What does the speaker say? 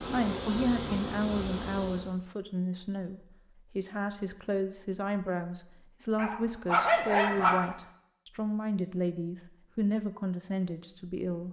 Fine. Well, he had been hours and hours on foot in the snow. His hat, his clothes, his eyebrows, his large whiskers were all white. Strong-minded ladies, who never condescended to be ill,